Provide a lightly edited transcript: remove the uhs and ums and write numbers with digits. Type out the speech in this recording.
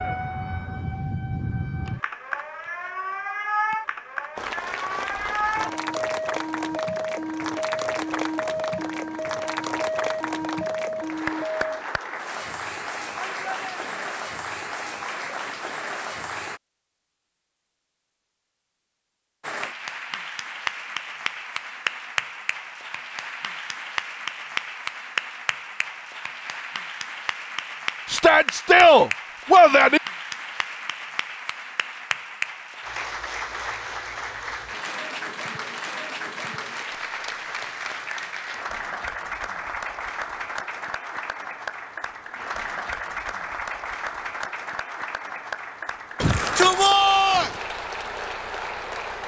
Stand still! Well then... Come on!